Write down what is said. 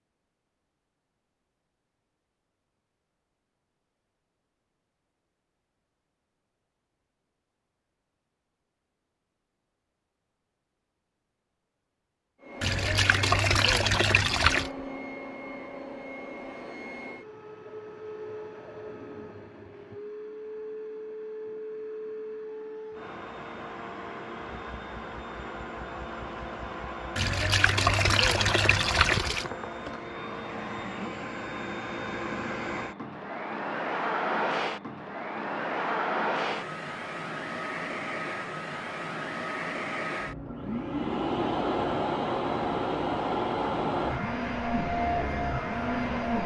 (no speech)